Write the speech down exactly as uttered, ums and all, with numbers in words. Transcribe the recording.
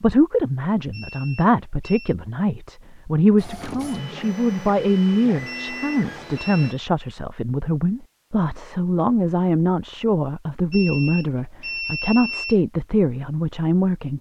But who could imagine that on that particular night, when he was to call, she would by a mere chance determine to shut herself in with her women? But so long as I am not sure of the real murderer, I cannot state the theory on which I am working.